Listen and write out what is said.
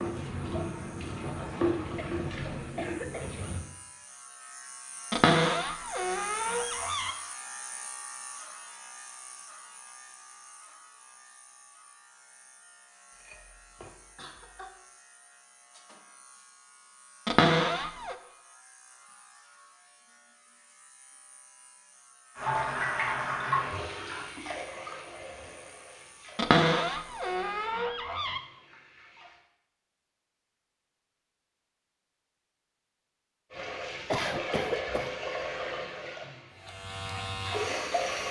(no speech)